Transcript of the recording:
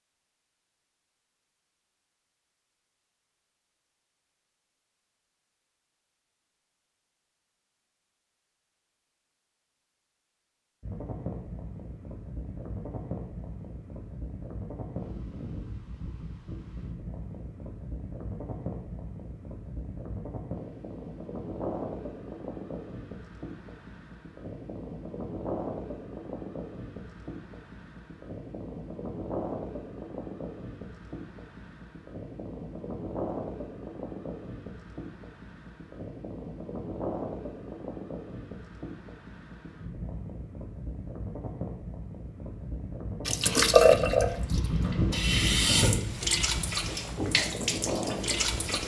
(no speech)